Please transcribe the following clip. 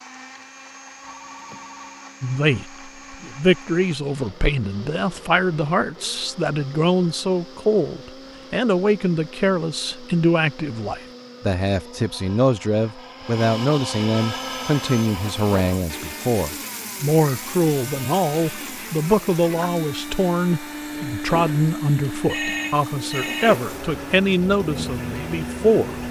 Late victories over pain and death fired the hearts that had grown so cold and awakened the careless into active life. The half-tipsy Nozdrev, without noticing them, continued his harangue as before. More cruel than all, the book of the law was torn and trodden underfoot. Officer ever took any notice of me before